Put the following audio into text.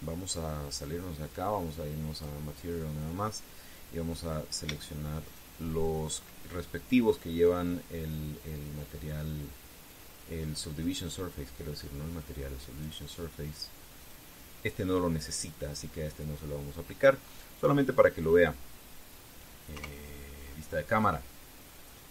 Vamos a salirnos de acá, vamos a irnos a Material nada más y vamos a seleccionar los respectivos que llevan el material, el Subdivision Surface, quiero decir, no el material, el Subdivision Surface. Este no lo necesita, así que a este no se lo vamos a aplicar, solamente para que lo vea. Vista de cámara.